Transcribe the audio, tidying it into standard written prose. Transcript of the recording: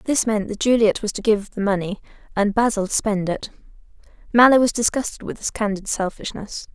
This meant that Juliet was to give the money, and Basil to spend it. Mallow was disgusted with this candid selfishness.